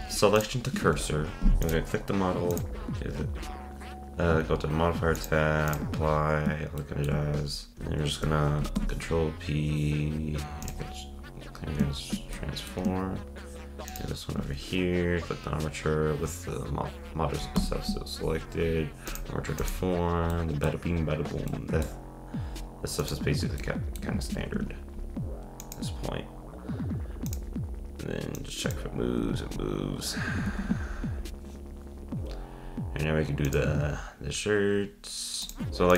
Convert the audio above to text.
selection to cursor. I'm going to click the model, go to modifier tab, apply, all that kind of jazz. And you're just going to Control P, transform. And this one over here, click the armature with the model selected, armature deformed, bada bing, bada boom. This stuff is basically kind of standard at this point. And then just check if it moves, And now we can do the shirts. So like